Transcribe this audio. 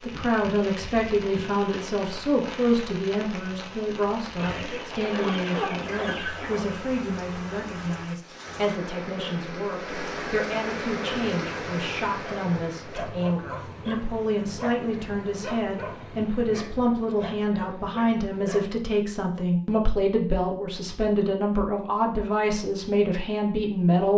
The crowd unexpectedly found itself so close to the Emperor's great rostrum, standing in the front row, it was afraid you might be recognized. As the technicians worked, their attitude changed from shocked dumbness to anger. Napoleon slightly turned his head and put his plump little hand out behind him as if to take something. From a plated belt were suspended a number of odd devices made of hand beaten metal